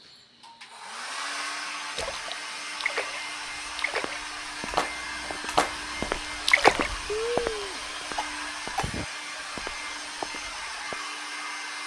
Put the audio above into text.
(no speech)